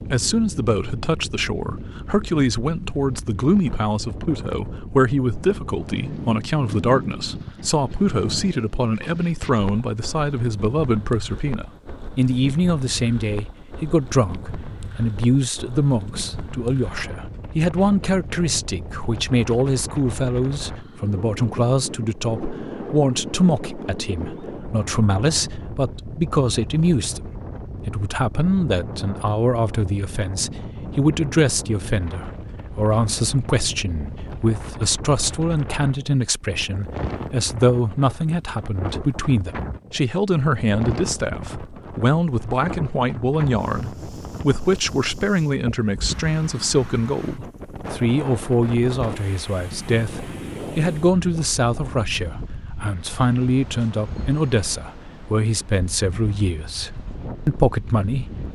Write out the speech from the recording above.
As soon as the boat had touched the shore, Hercules went towards the gloomy palace of Pluto, where he with difficulty, on account of the darkness, saw Pluto seated upon an ebony throne by the side of his beloved Proserpina. In the evening of the same day, he got drunk and abused the monks to Alyosha. He had one characteristic which made all his schoolfellows, from the bottom class to the top, want to mock at him, not from malice, but because it amused them. It would happen that an hour after the offense, he would address the offender, or answer some question with as trustful and candid an expression as though nothing had happened between them. She held in her hand a distaff, wound with black and white woolen yarn, with which were sparingly intermixed strands of silk and gold. 3 or 4 years after his wife's death, he had gone to the south of Russia, and finally turned up in Odessa, where he spent several years. In pocket money,